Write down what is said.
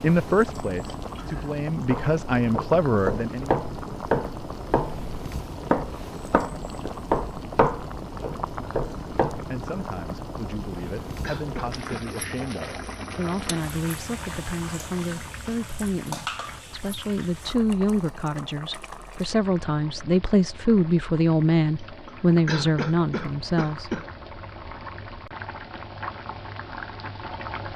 in the first place to blame because I am cleverer than anyone. And sometimes, would you believe it, have been positively ashamed of it. And often, I believe, suffered the pangs of hunger very poignantly, especially with 2 younger cottagers. For several times, they placed food before the old man when they reserved none for themselves.